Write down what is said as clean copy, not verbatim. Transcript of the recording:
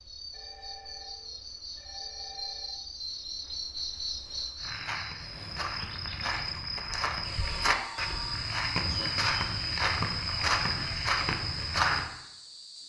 (no speech)